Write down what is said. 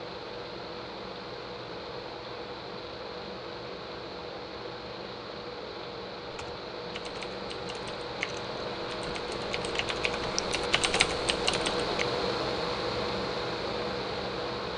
(no speech)